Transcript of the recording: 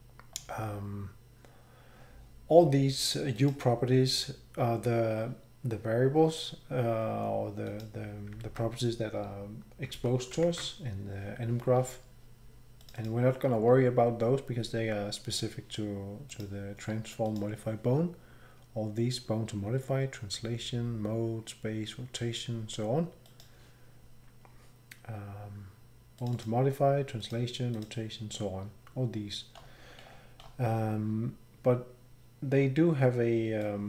all these U properties are the variables or the properties that are exposed to us in the enum graph, and we're not going to worry about those because they are specific to the transform, modify, bone. All these bone to modify, translation, mode, space, rotation, and so on. Bone to modify, translation, rotation, so on. All these. But they do have a